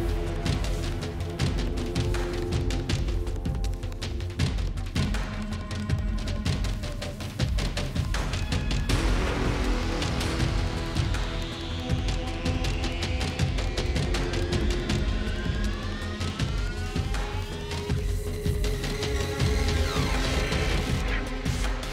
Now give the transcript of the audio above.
(no speech)